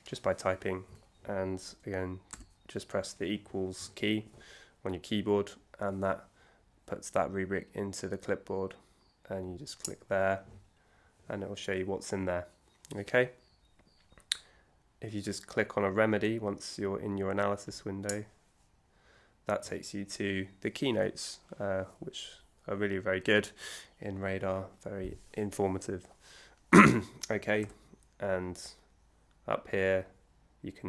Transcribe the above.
just by typing, and again just press the equals key on your keyboard, and that puts that rubric into the clipboard, and you just click there and it will show you what's in there. Okay, if you just click on a remedy once you're in your analysis window, that takes you to the keynotes, which are really very good in Radar, very informative. Okay, and up here you can